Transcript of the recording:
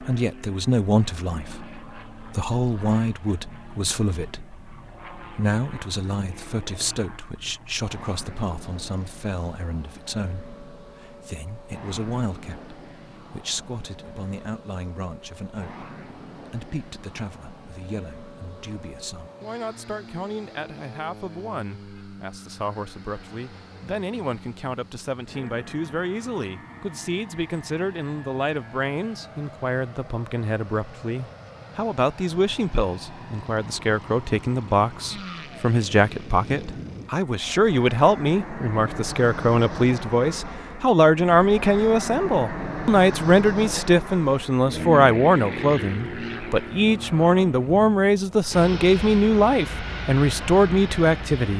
And yet there was no want of life. The whole wide wood was full of it. Now it was a lithe, furtive stoat which shot across the path on some fell errand of its own. Then it was a wildcat, which squatted upon the outlying branch of an oak and peeped at the traveller with a yellow and dubious eye. "Why not start counting at 1/2 of 1? Asked the sawhorse abruptly. "Then anyone can count up to 17 by 2s very easily." "Could seeds be considered in the light of brains?" inquired the Pumpkinhead abruptly. "How about these wishing pills?" inquired the Scarecrow, taking the box from his jacket pocket. "I was sure you would help me," remarked the Scarecrow in a pleased voice. "How large an army can you assemble? Nights rendered me stiff and motionless, for I wore no clothing. But each morning the warm rays of the sun gave me new life, and restored me to activity.